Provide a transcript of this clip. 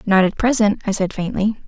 "Not at present," I said faintly.